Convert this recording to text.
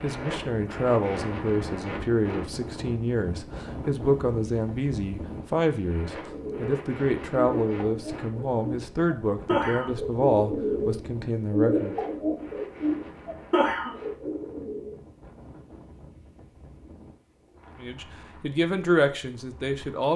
His missionary travels embraces a period of 16 years, his book on the Zambezi, 5 years, and if the great traveler lives to come home, his third book, the grandest of all, must contain the record. He had given directions that they should all